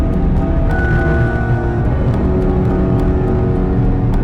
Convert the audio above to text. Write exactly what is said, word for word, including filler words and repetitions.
(no speech)